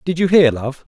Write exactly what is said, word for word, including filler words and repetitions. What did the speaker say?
Did you hear, love?